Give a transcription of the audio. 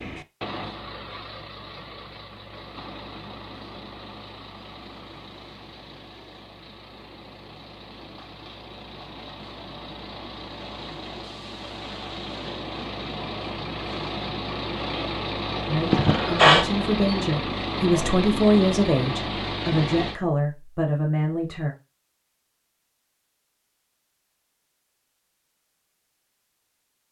For danger. He was 24 years of age, of a jet color, but of a manly turn.